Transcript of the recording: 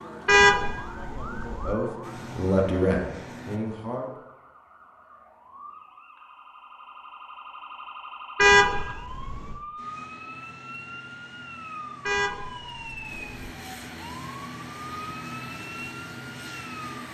Both. Lefty right. Aim hard.